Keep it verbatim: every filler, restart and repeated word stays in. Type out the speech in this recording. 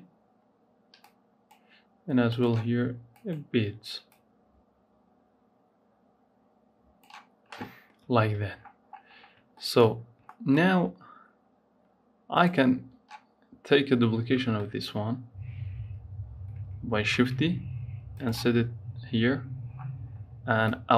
and as well here bids, like that. So now I can take a duplication of this one by Shift D and set it here, and